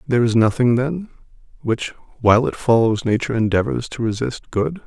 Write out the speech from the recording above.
There is nothing, then, which, while it follows nature, endeavors to resist good?